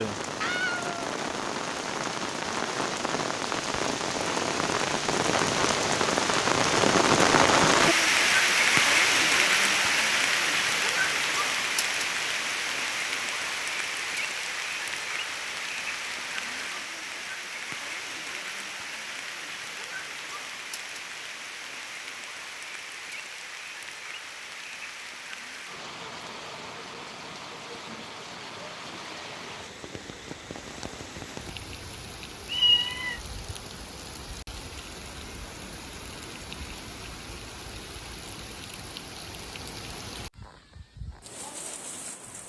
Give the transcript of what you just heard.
(no speech)